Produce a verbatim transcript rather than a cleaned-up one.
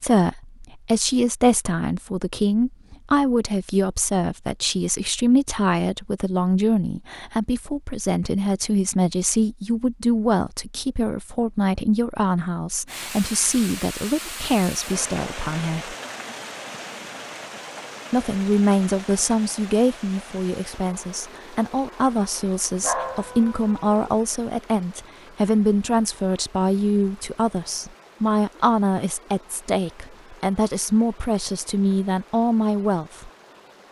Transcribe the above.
Sir, as she is destined for the king, I would have you observe that she is extremely tired with the long journey, and before presenting her to His Majesty, you would do well to keep her a fortnight in your own house, and to see that a little care is bestowed upon her. Nothing remains of the sums you gave me for your expenses, and all other sources of income are also at end, having been transferred by you to others. My honor is at stake, and that is more precious to me than all my wealth.